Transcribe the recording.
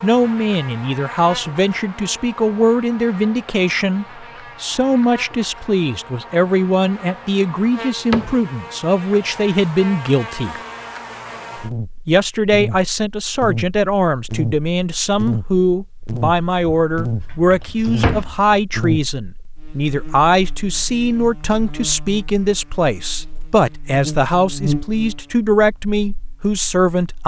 No man in either house ventured to speak a word in their vindication. So much displeased was everyone at the egregious imprudence of which they had been guilty. Yesterday I sent a sergeant at arms to demand some who, by my order, were accused of high treason. Neither eye to see nor tongue to speak in this place, but as the house is pleased to direct me, whose servant